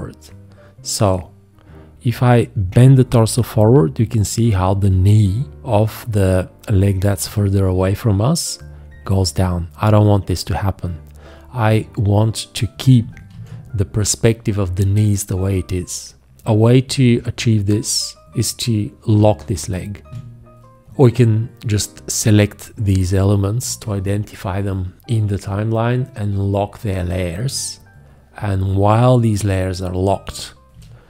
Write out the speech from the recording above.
So if I bend the torso forward, you can see how the knee of the leg that's further away from us goes down. I don't want this to happen. I want to keep the perspective of the knees the way it is. A way to achieve this is to lock this leg. Or you can just select these elements to identify them in the timeline and lock their layers. And while these layers are locked,